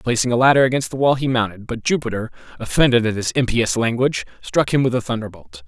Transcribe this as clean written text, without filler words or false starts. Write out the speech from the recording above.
Placing a ladder against the wall he mounted, but Jupiter, offended at his impious language, struck him with a thunderbolt.